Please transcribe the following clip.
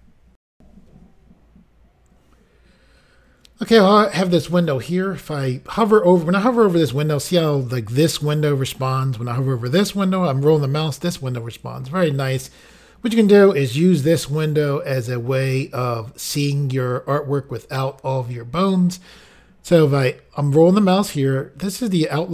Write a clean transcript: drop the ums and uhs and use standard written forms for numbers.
Okay, I'll have this window here. If I hover over, when I hover over this window, see how like this window responds. When I hover over this window, I'm rolling the mouse, this window responds. Very nice. What you can do is use this window as a way of seeing your artwork without all of your bones. So if I'm rolling the mouse here, this is the outlook